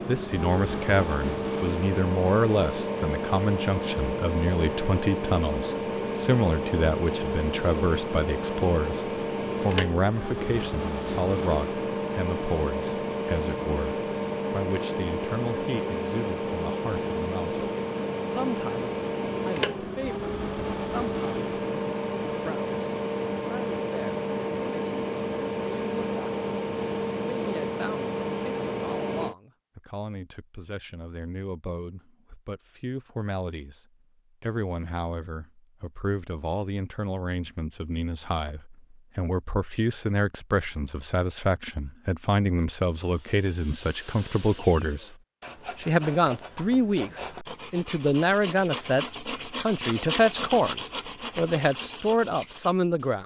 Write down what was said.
This enormous cavern was neither more or less than the common junction of nearly 20 tunnels, similar to that which had been traversed by the explorers, forming ramifications in the solid rock, and the pores, as it were, by which the internal heat exuded from the heart of the mountain. Sometimes I met with favor, sometimes with frowns. When I was there, many who looked after me, maybe had found me kinsmen all along. The colony took possession of their new abode with but few formalities. Everyone, however, approved of all the internal arrangements of Nina's Hive, and were profuse in their expressions of satisfaction at finding themselves located in such comfortable quarters. She had been gone 3 weeks into the Narragansett country to fetch corn, where they had stored up some in the ground.